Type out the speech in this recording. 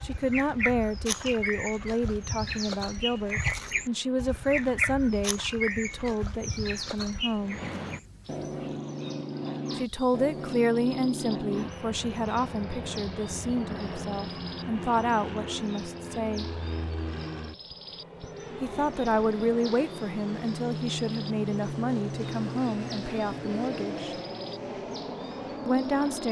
She could not bear to hear the old lady talking about Gilbert, and she was afraid that someday she would be told that he was coming home. She told it clearly and simply, for she had often pictured this scene to herself and thought out what she must say. He thought that I would really wait for him until he should have made enough money to come home and pay off the mortgage. Went downstairs